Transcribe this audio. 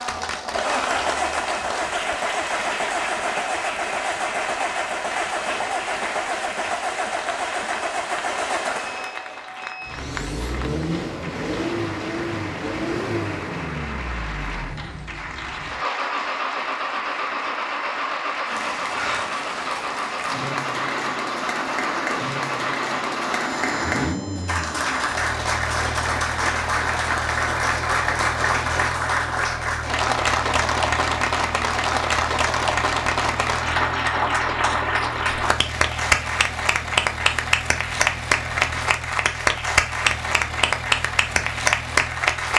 (no speech)